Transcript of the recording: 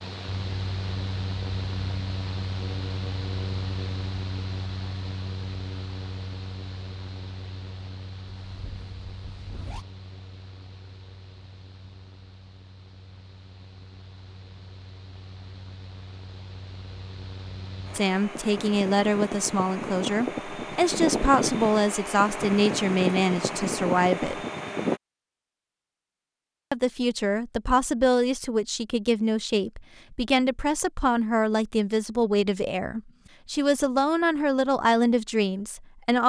Sam, taking a letter with a small enclosure. It's just possible as exhausted nature may manage to survive it. Of the future, the possibilities to which she could give no shape began to press upon her like the invisible weight of air. She was alone on her little island of dreams, and all